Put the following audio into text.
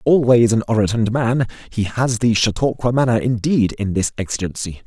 Always an orotund man, he has the Chautauqua manner indeed in this exigency.